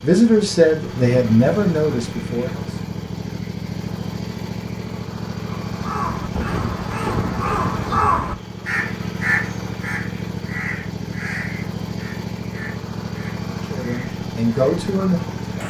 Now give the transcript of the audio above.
Visitors said they had never noticed before. And go to an